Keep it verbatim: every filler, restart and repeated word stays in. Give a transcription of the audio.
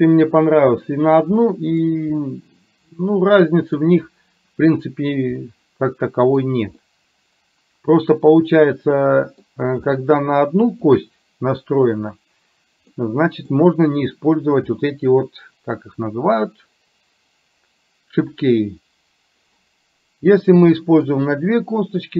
ты мне понравился и на одну, и ну, разницы в них, в принципе, как таковой нет. Просто получается, когда на одну кость настроена, значит, можно не использовать вот эти вот, как их называют, шипкеи. Если мы используем на две косточки,